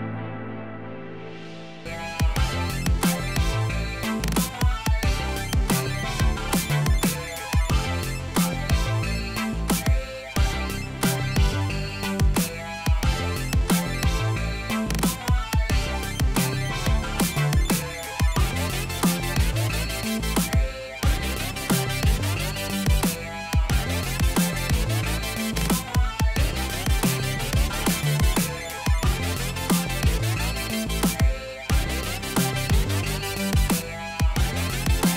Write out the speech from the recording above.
(no speech)